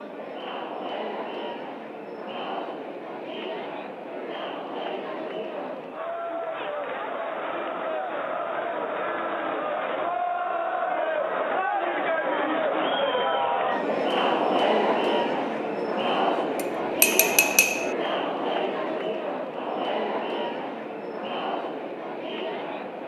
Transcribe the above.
(no speech)